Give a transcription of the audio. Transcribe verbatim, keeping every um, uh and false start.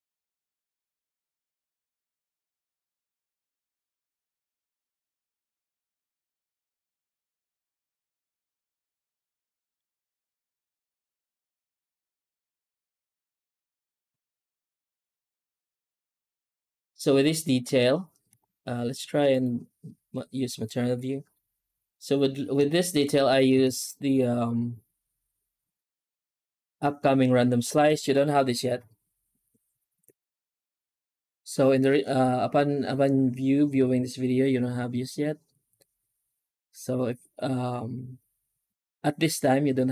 So with this detail, uh, let's try and use maternal view. So with with this detail, I use the um, upcoming random slice. You don't have this yet. So in the uh, upon upon view viewing this video, you don't have views yet. So if um, at this time you don't